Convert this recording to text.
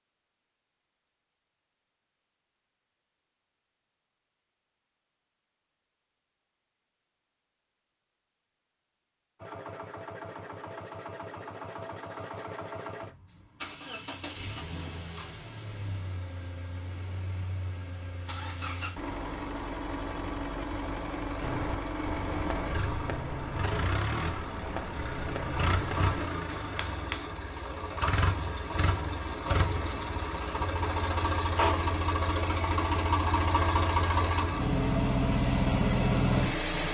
(no speech)